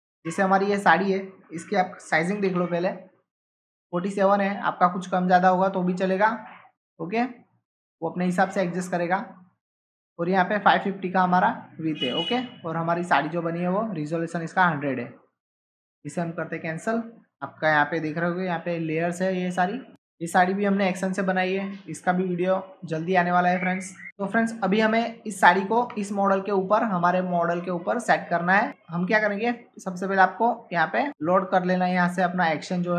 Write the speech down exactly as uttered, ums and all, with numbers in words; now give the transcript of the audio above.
जैसे हमारी ये साड़ी है, इसकी आप साइजिंग देख लो पहले, फोर्टी सेवन है, आपका कुछ कम ज़्यादा होगा तो भी चलेगा, ओके, वो अपने हिसाब से एडजस्ट करेगा। और यहाँ पे फाइव फिफ्टी का हमारा विथ है, ओके, और हमारी साड़ी जो बनी है वो रिजोल्यूशन इसका हंड्रेड है। इसे हम करते कैंसिल। आपका यहाँ पे देख रहे होगे, यहाँ पे लेयर्स है ये सारी। ये साड़ी भी हमने एक्शन से बनाई है, इसका भी वीडियो जल्दी आने वाला है फ्रेंड्स। तो फ्रेंड्स अभी हमें इस साड़ी को इस मॉडल के ऊपर, हमारे मॉडल के ऊपर सेट करना है। हम क्या करेंगे, सबसे पहले आपको यहाँ पे लोड कर लेना है यहाँ से अपना एक्शन जो